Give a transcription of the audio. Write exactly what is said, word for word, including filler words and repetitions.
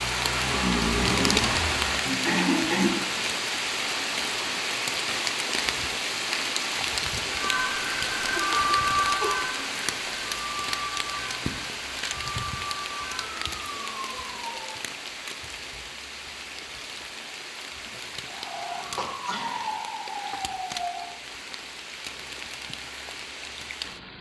(no speech)